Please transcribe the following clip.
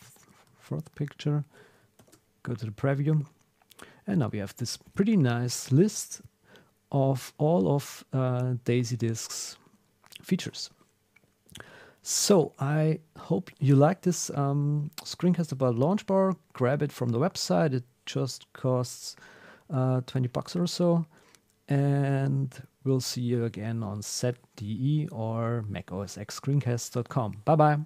Fourth picture. Go to the preview. And now we have this pretty nice list of all of Daisydisc's features. So I hope you like this screencast about Launchbar. Grab it from the website. It just costs $20 or so. And we'll see you again on SetDE or macOSXscreencast.com. Bye-bye.